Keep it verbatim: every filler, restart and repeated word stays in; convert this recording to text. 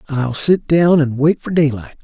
I'll sit down and wait for daylight.